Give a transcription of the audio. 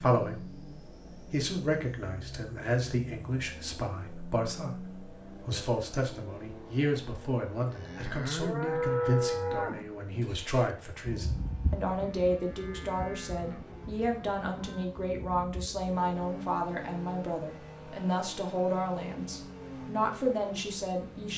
Following, he soon recognized him as the English spy Barsad, whose false testimony years before in London had come so near convincing Darnay when he was tried for treason. And on a day the Duke's daughter said, Ye have done unto me great wrong to slay mine own father and my brother, and thus to hold our lands. Not for then, she said, ye